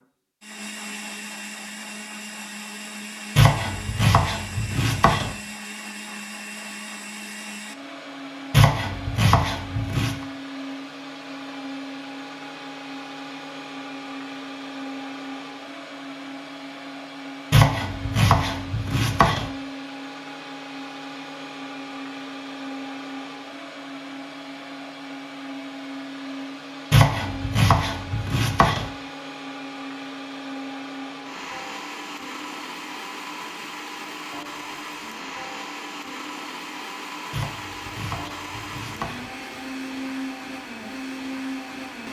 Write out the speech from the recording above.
(no speech)